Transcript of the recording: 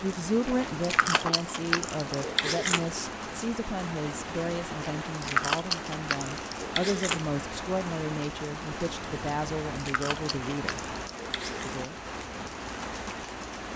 The exuberant wit and fancy of the librettists seized upon his various inventions, revolving from them others of the most extraordinary nature, with which to bedazzle and bewilder the reader. The door?